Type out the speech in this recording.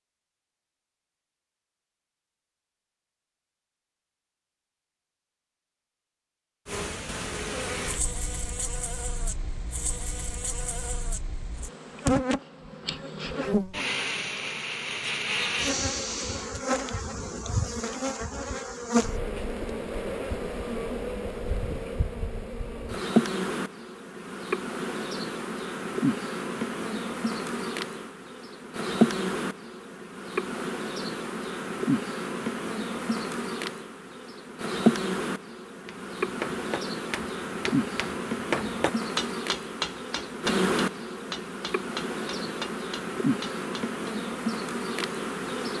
(no speech)